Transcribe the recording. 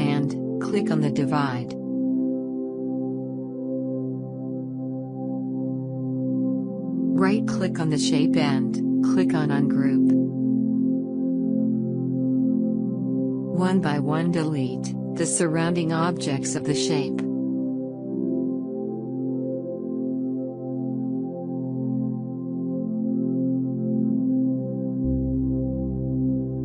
and click on the divide. Right-click on the shape and click on Ungroup. One by one delete the surrounding objects of the shape.